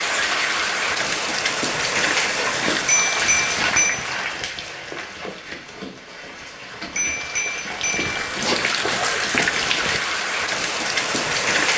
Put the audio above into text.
(no speech)